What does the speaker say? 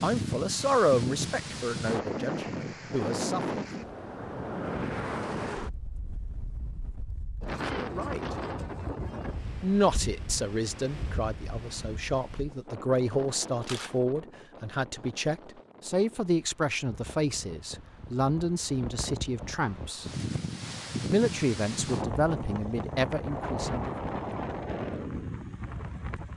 I'm full of sorrow and respect for a noble gentleman who has suffered. Right. Not it, Sir Risdon, cried the other so sharply that the grey horse started forward and had to be checked. Save for the expression of the faces, London seemed a city of tramps. Military events were developing amid ever-increasing